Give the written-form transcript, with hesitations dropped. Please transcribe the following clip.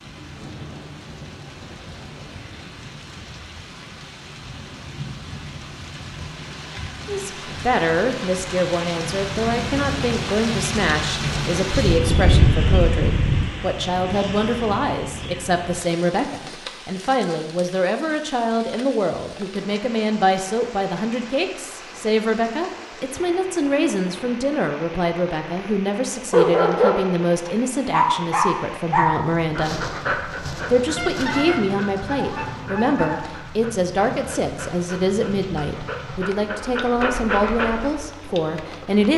It's better, Miss Dearborn answered, though I cannot think going to smash is a pretty expression for poetry. What child had wonderful eyes, except the same Rebecca? And finally, was there ever a child in the world who could make a man buy soap by the 100 cakes? Save Rebecca? It's my nuts and raisins from dinner, replied Rebecca, who never succeeded in keeping the most innocent action a secret from her Aunt Miranda. They're just what you gave me on my plate. Remember, it's as dark at 6 as it is at midnight. Would you like to take along some Baldwin apples? 4, and it is